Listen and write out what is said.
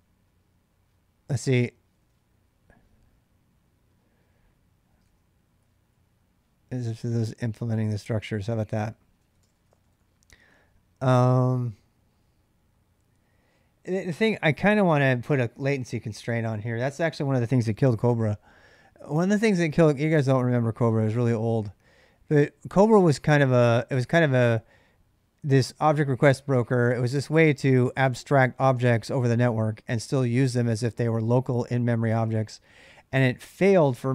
Let's see. Is it for those implementing the structures? How about that? The thing, I kind of want to put a latency constraint on here. That's actually one of the things that killed Cobra. One of the things that killed, you guys don't remember Cobra, it was really old. But Cobra was this object request broker. It was this way to abstract objects over the network and still use them as if they were local in-memory objects. And it failed for